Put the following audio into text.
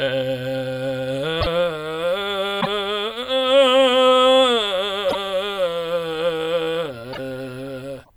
(no speech)